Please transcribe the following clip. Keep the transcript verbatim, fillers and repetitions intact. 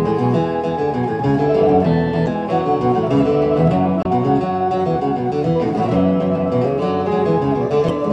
(no speech)